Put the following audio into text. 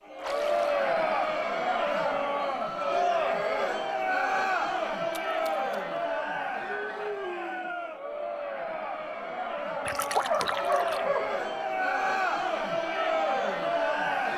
(no speech)